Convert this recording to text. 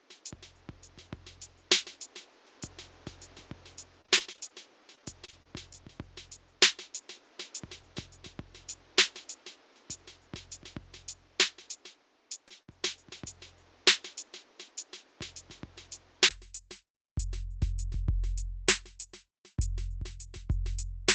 (no speech)